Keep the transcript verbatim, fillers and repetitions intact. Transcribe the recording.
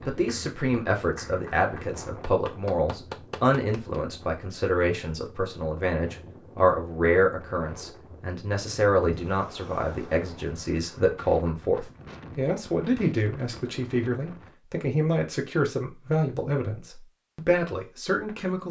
But these supreme efforts of the advocates of public morals, uninfluenced by considerations of personal advantage, are of rare occurrence, and necessarily do not survive the exigencies that call them forth. "Yes, what did he do?" asked the chief eagerly, thinking he might secure some valuable evidence. "Badly. Certain chemical